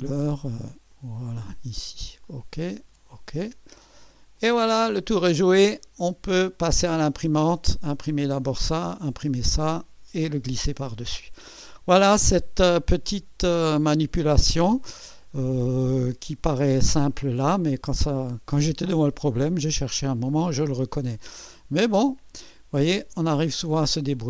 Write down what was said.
Voilà, ici. OK. Et voilà, le tour est joué. On peut passer à l'imprimante, imprimer d'abord ça, imprimer ça et le glisser par-dessus. Voilà cette petite manipulation qui paraît simple là, mais quand j'étais devant le problème, j'ai cherché un moment, je le reconnais. Mais bon, vous voyez, on arrive souvent à se débrouiller.